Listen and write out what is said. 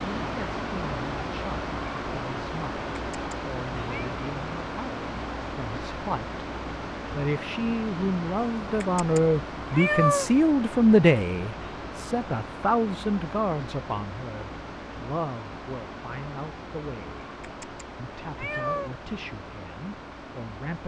But if she whom loved of honour be concealed from the day, set 1,000 guards upon her, love will find out the way. And taffeta or tissue pan, or rampant